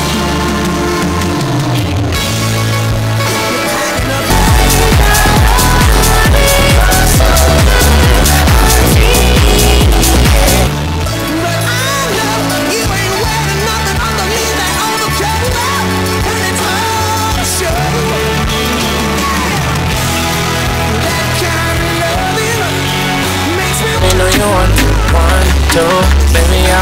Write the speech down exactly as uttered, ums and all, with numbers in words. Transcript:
You want one, two, baby, I